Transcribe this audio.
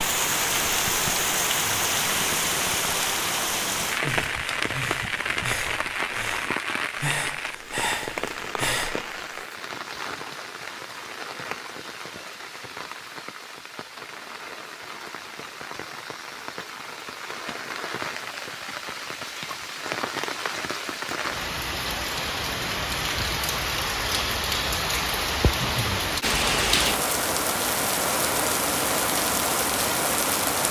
(no speech)